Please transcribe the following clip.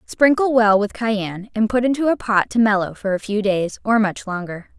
Sprinkle well with cayenne and put into a pot to mellow for a few days or much longer.